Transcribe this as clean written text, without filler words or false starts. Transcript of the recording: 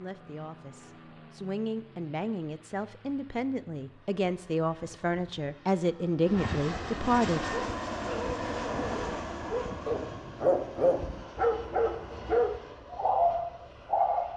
left the office, swinging and banging itself independently against the office furniture as it indignantly departed.